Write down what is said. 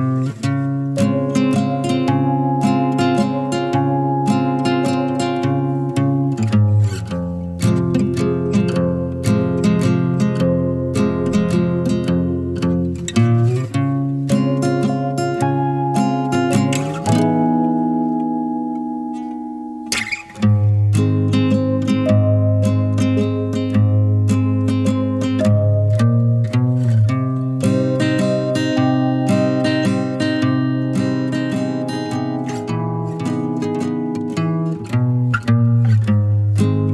(no speech)